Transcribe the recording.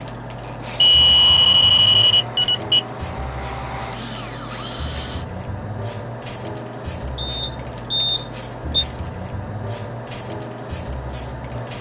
(no speech)